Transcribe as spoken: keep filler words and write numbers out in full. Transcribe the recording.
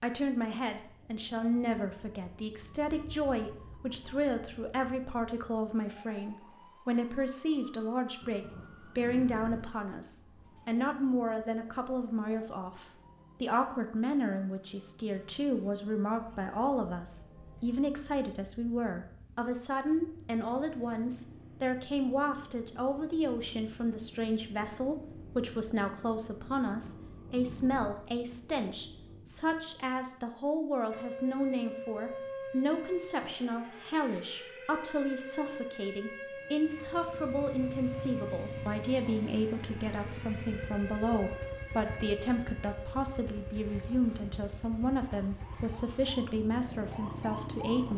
I turned my head, and shall never forget the ecstatic joy which thrilled through every particle of my frame, when I perceived a large brig bearing down upon us, and not more than a couple of miles off. The awkward manner in which she steered too was remarked by all of us, even excited as we were. Of a sudden, and all at once, there came wafted over the ocean from the strange vessel, which was now close upon us, a smell, a stench, such as the whole world has no name for, no conception of, hellish, utterly suffocating, insufferable, inconceivable. The idea of being able to get up something from below, but the attempt could not possibly be resumed until some one of them was sufficiently master of himself to aid me.